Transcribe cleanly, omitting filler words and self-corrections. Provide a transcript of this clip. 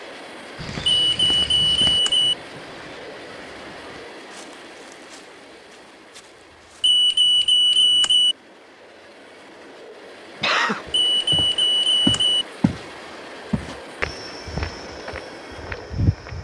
(no speech)